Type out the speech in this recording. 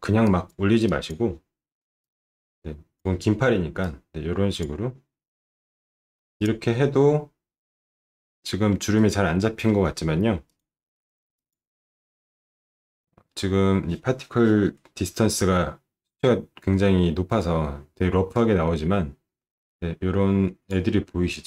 그냥 막 올리지 마시고, 네, 이건 긴팔이니까 네, 이런 식으로 이렇게 해도 지금 주름이 잘 안 잡힌 것 같지만요, 지금 이 파티클 디스턴스가 굉장히 높아서 되게 러프하게 나오지만, 네, 이런 애들이 보이시죠?